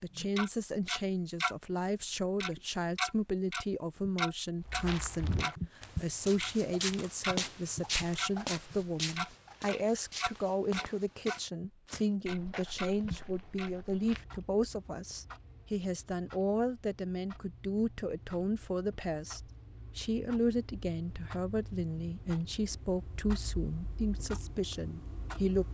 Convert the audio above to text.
The chances and changes of life show the child's mobility of emotion constantly, associating itself with the passion of the woman. I asked to go into the kitchen, thinking the change would be a relief to both of us. He has done all that a man could do to atone for the past. She alluded again to Herbert Linley, and she spoke too soon, in suspicion. He looked